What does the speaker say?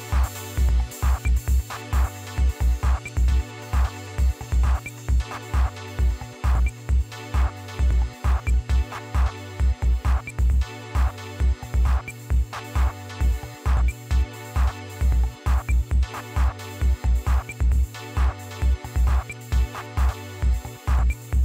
(no speech)